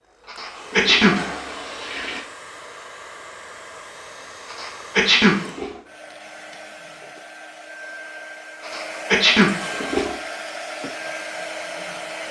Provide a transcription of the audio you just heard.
Achoo!